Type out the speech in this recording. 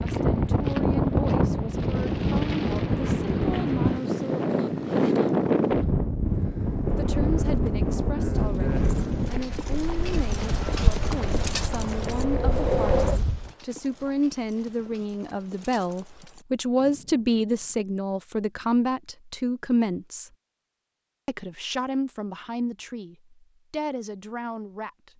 A stentorian voice was heard calling out the single monosyllable "Custom." The terms had been expressed already, and it only remained to appoint some one of the party to superintend the ringing of the bell, which was to be the signal for the combat to commence. I could have shot him from behind the tree, dead as a drowned rat,